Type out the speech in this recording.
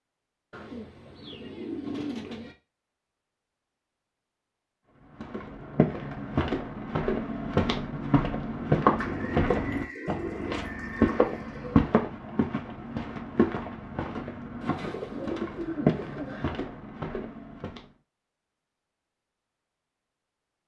(no speech)